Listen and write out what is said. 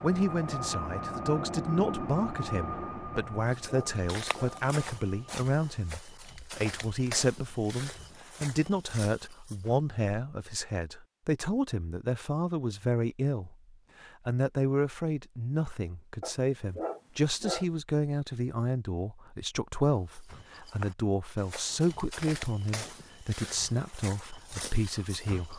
When he went inside, the dogs did not bark at him, but wagged their tails quite amicably around him, ate what he set before them, and did not hurt one hair of his head. They told him that their father was very ill, and that they were afraid nothing could save him. Just as he was going out of the iron door, it struck 12, and the door fell so quickly upon him that it snapped off a piece of his heel.